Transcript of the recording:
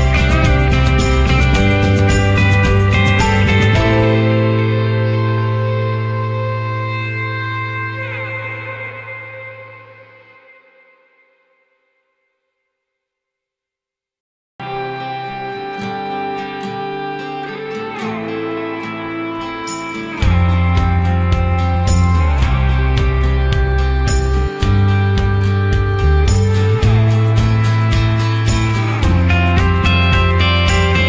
(no speech)